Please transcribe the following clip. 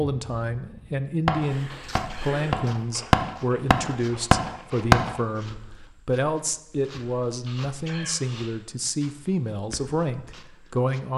olden time, and Indian palanquins were introduced for the infirm, but else it was nothing singular to see females of rank going on